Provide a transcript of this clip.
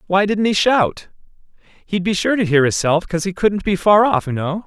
Why didn't he shout? He'd be sure to hear hisself 'cause he couldn't be far off, you know.